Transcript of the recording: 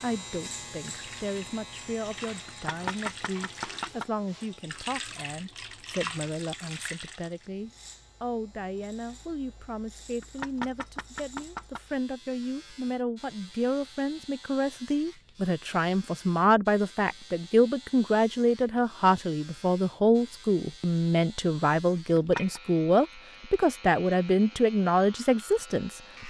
I don't think there is much fear of your dying of grief as long as you can talk, Anne, said Marilla unsympathetically. Oh, Diana, will you promise faithfully never to forget me, the friend of your youth, no matter what dearer friends may caress thee? But her triumph was marred by the fact that Gilbert congratulated her heartily before the whole school. Meant to rival Gilbert in schoolwork, because that would have been to acknowledge his existence,